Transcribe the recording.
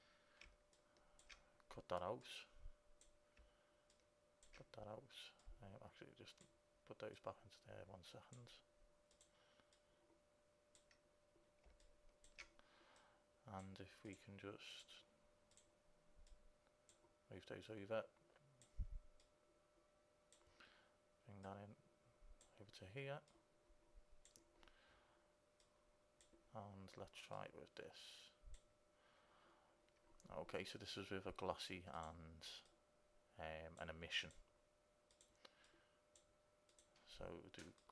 cut that out. Actually, just put those back into there 1 second. And if we can just move those over, bring that in over to here, and let's try it with this. Okay, so this is with a glossy and an emission. So we'll do